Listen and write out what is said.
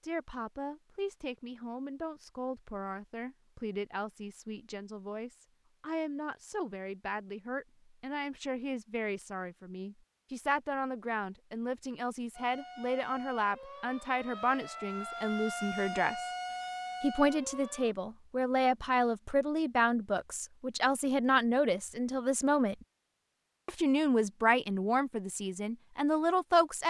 "Dear Papa, please take me home and don't scold poor Arthur," pleaded Elsie's sweet, gentle voice. "I am not so very badly hurt, and I am sure he is very sorry for me." She sat down on the ground, and lifting Elsie's head, laid it on her lap, untied her bonnet strings, and loosened her dress. He pointed to the table, where lay a pile of prettily bound books, which Elsie had not noticed until this moment. The afternoon was bright and warm for the season, and the little folks